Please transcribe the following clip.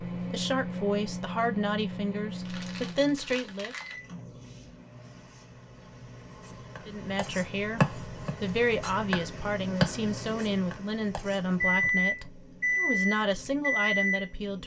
The sharp voice, the hard, knotty fingers, the thin, straight lip. Didn't match her hair. The very obvious parting that seemed sewn in with linen thread on black net. There was not a single item that appealed